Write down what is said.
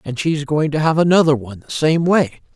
and she's going to have another one the same way.